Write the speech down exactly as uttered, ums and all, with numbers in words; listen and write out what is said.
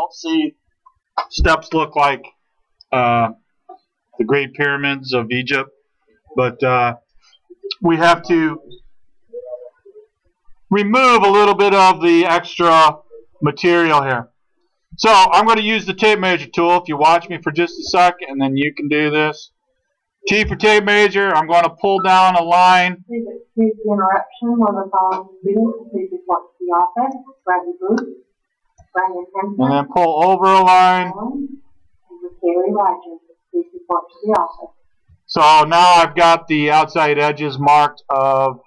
don't see steps look like uh, the Great Pyramids of Egypt, but uh, we have to remove a little bit of the extra material here. So I'm going to use the tape measure tool. If you watch me for just a second, and then you can do this. T for tape measure. I'm going to pull down a line. Please excuse the interruption. One of the following students, please report to the office. Bradley Booth, Brandon Henson, and then pull over a line. And Kaylee Rogers, please report to the office. So now I've got the outside edges marked of